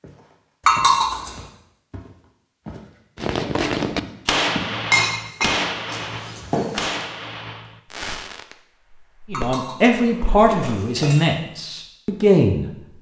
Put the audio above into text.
Every part of you is immense. Again,